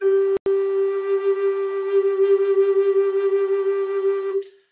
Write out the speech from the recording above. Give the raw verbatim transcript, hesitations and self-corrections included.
(no speech)